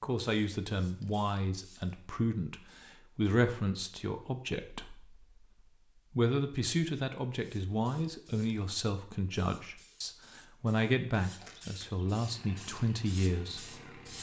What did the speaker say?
course I use the term wise and prudent with reference to your object. Whether the pursuit of that object is wise, only yourself can judge. When I get back, that shall last me 20 years.